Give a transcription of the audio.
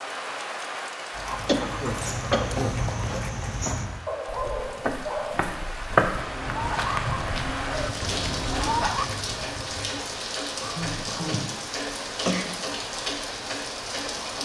(no speech)